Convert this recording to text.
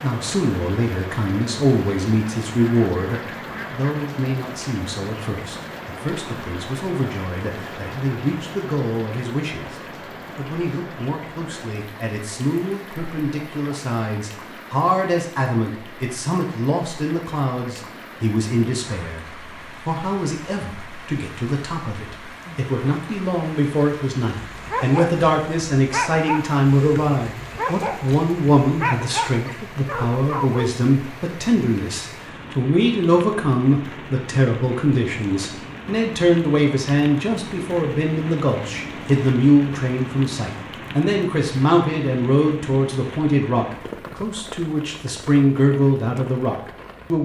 Now, sooner or later, kindness always meets its reward, though it may not seem so at first. At first, the prince was overjoyed at having reached the goal of his wishes, but when he looked more closely at its smooth, perpendicular sides, hard as adamant, its summit lost in the clouds, he was in despair. For how was he ever to get to the top of it? It would not be long before it was night, and with the darkness an exciting time would arrive. What one woman had the strength, the power, the wisdom, the tenderness to meet and overcome the terrible conditions? Ned turned to wave his hand just before a bend in the gulch hid the mule train from sight, and then Chris mounted and rode towards the pointed rock, close to which the spring gurgled out of the rock.